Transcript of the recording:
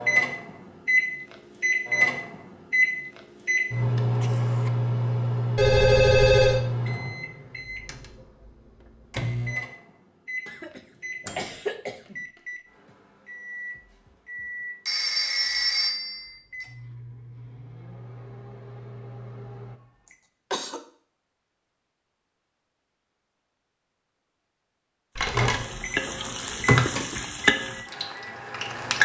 (no speech)